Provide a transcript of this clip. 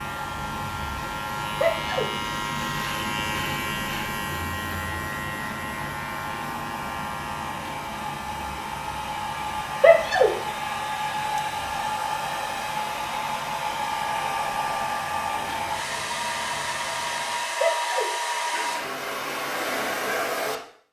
(no speech)